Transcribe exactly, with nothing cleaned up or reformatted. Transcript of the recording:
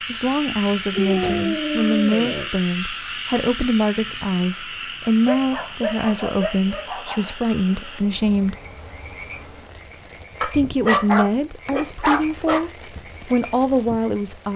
Those long hours of misery, when the nails burned, had opened Margaret's eyes, and now that her eyes were opened, she was frightened and ashamed. To think it was Ned I was pleading for, when all the while it was I